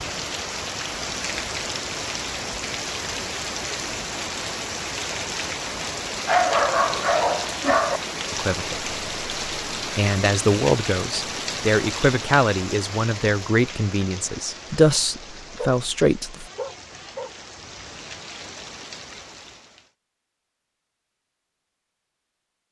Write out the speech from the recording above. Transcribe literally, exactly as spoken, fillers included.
Equivocal. And as the world goes, their equivocality is one of their great conveniences. Dust fell straight to the